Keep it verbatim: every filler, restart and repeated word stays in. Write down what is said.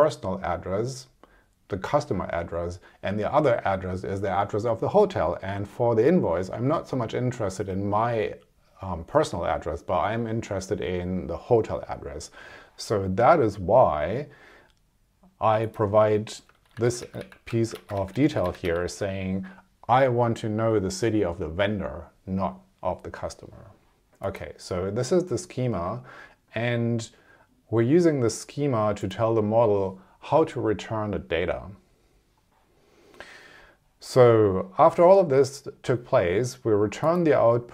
personal address, the customer address, and the other address is the address of the hotel. And for the invoice, I'm not so much interested in my um, personal address, but I'm interested in the hotel address. So that is why I provide this piece of detail here saying I want to know the city of the vendor, not of the customer. Okay, so this is the schema, and we're using the schema to tell the model how to return the data. So after all of this took place, we return the output